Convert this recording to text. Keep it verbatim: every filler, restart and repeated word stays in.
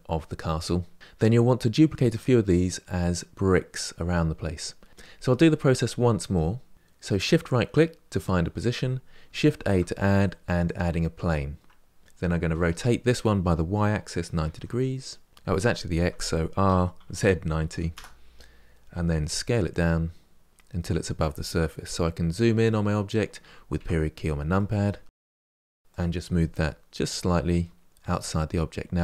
of the castle, then you'll want to duplicate a few of these as bricks around the place. So I'll do the process once more. So shift right click to find a position, shift A to add, and adding a plane. Then I'm going to rotate this one by the y-axis ninety degrees. Oh, it's actually the X, so R Z ninety. And then scale it down until it's above the surface. So I can zoom in on my object with period key on my numpad and just move that just slightly outside the object. Now